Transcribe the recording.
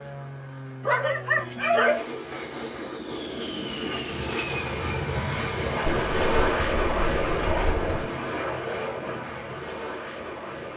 (no speech)